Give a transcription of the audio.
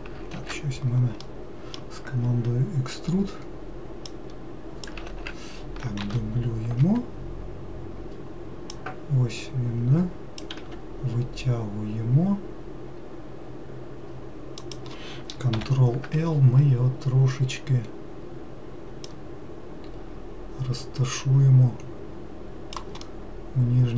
Так, сейчас мы с командой extrude. Так, дублюємо. Ось він, да? Витягуємо. Ctrl-L, ми його трошечки розташуємо у нижній